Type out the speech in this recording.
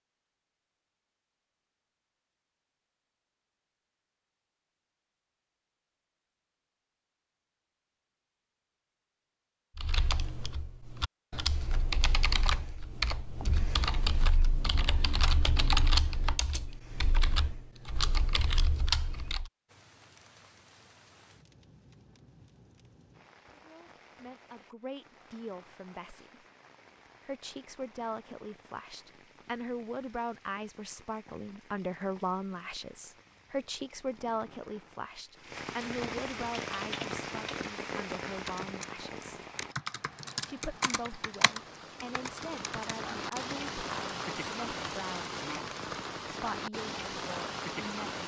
Meant a great deal from Bessie. Her cheeks were delicately flushed, and her wood-brown eyes were sparkling under her long lashes. Her cheeks were delicately flushed, and her wood-brown eyes were sparkling under her long lashes. She put them both away, and instead got out an ugly pile of sniffed brown hair, bought years before and never